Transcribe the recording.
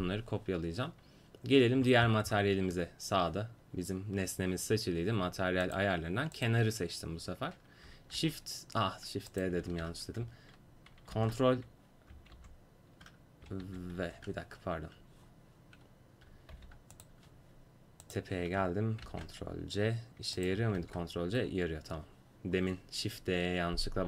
Bunları kopyalayacağım. Gelelim diğer materyalimize. Sağda bizim nesnemiz seçiliydi. Materyal ayarlarından kenarı seçtim bu sefer. Shift D dedim, yanlış dedim. Ctrl V, bir dakika pardon. Tepeye geldim. Ctrl C. İşe yarıyor muydu Ctrl C? Yarıyor, tamam. Demin Shift D'ye yanlışlıkla